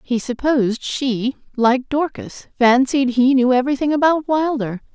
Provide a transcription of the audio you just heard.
He supposed she, like Dorcas, fancied he knew everything about Wilder,